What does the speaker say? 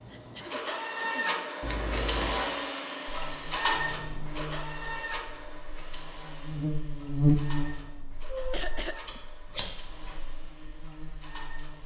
(no speech)